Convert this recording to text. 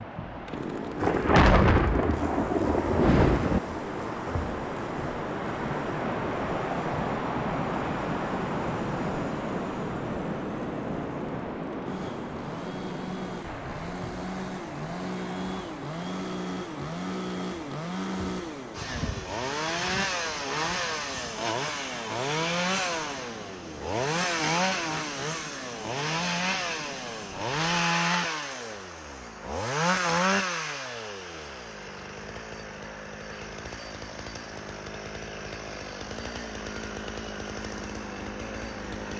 (no speech)